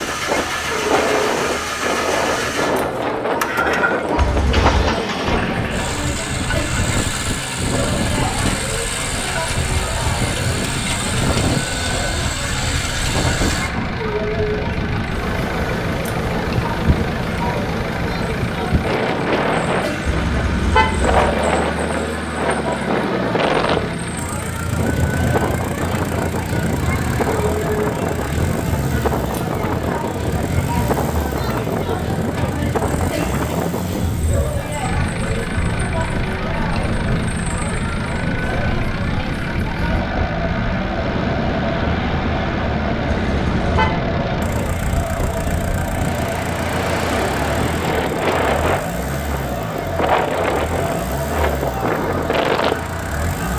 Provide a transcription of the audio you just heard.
(no speech)